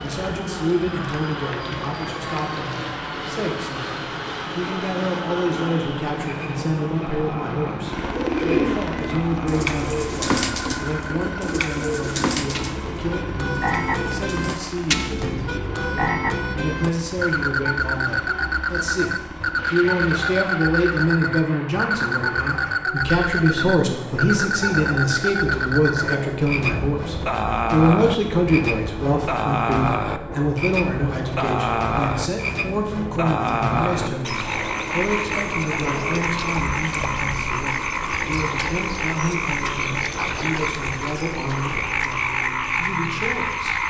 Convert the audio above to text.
The sergeant saluted and turned to go. The officer stopped him. "Say," he said, "if we can gather up all those runners we captured and send them up here with my horse, Red Fox is only Greyhound or foe. We have one propaganda run to do it. Kill it and leave. He said he might see you for a minute, and if necessary he will wait all night. Let's see. You're going to stay up with the late lamented Governor Johnson, are you not? You captured his horse, but he succeeded in escaping to the woods after killing your horse. They were mostly country boys, rough and crude, and with little or no education. They had sent word from Corinth that the miss took them. They were expecting to drive Frank's army into the Tennessee River. We were determined not to encounter them, as he was from the rebel army at the front. You need to be chivalrous.